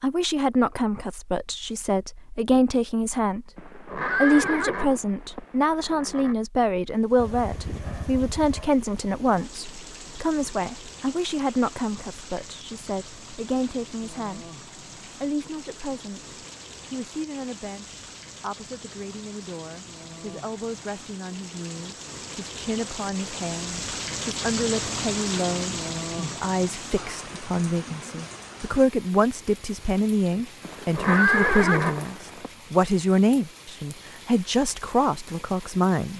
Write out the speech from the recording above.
"I wish you had not come, Cuthbert," she said, again taking his hand. "At least not at present. Now that Aunt Selina is buried and the will read, we return to Kensington at once. Come this way." "I wish you had not come, Cuthbert," she said, again taking his hand. "At least not at present." He was seated on a bench opposite the grating in the door, his elbows resting on his knees, his chin upon his hands, his underlip hanging low, his eyes fixed upon vacancy. The clerk at once dipped his pen in the ink and turned to the prisoner, who asked, "What is your name?" Had just crossed Lecoq's mind.